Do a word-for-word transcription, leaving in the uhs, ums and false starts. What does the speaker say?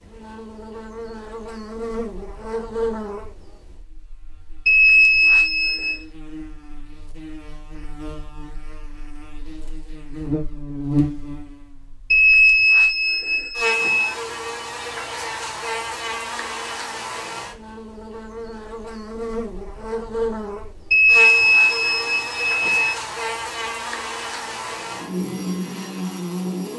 (no speech)